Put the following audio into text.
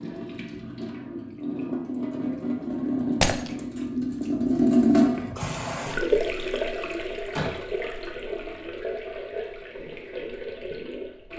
(no speech)